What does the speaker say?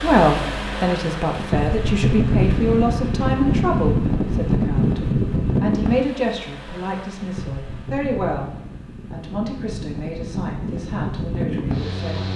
Well, then it is but fair that you should be paid for your loss of time and trouble, said the Count, and he made a gesture of polite dismissal. Very well, and Monte Cristo made a sign with his hand to the notary, who said,